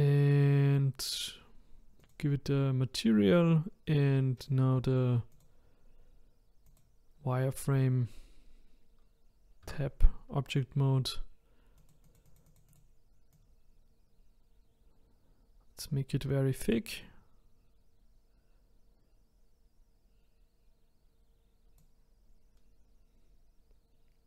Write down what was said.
and give it the material and now the wireframe tab object mode. Let's make it very thick.